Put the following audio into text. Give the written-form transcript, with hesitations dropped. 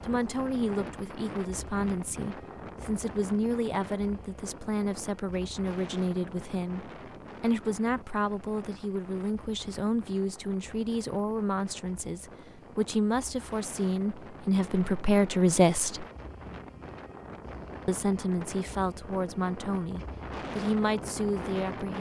To Montoni he looked with equal despondency, since it was nearly evident that this plan of separation originated with him, and it was not probable that he would relinquish his own views to entreaties or remonstrances, which he must have foreseen and have been prepared to resist. The sentiments he felt towards Montoni, that he might soothe the apprehension